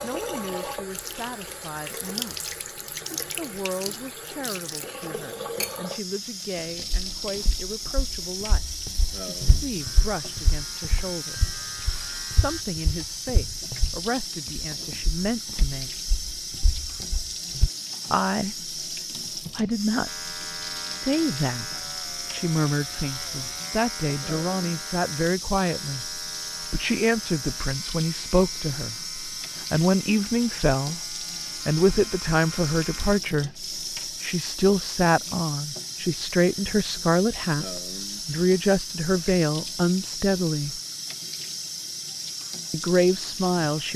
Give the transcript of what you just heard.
No one knew if she was satisfied or not. The world was charitable to her, and she lived a gay and quite irreproachable life. His sleeve brushed against her shoulder. Something in his face arrested the answer she meant to make. I did not say that, she murmured faintly. That day, Dorani sat very quietly, but she answered the prince when he spoke to her. And when evening fell, and with it the time for her departure, she still sat on. She straightened her scarlet hat and readjusted her veil unsteadily. A grave smile she